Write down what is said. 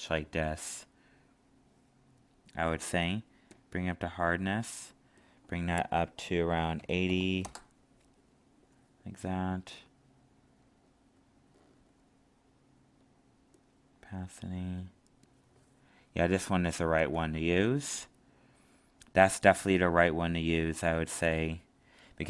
like this. I would say bring up the hardness, bring that up to around 80, like that. Opacity. Yeah, this one is the right one to use. That's definitely the right one to use, I would say, because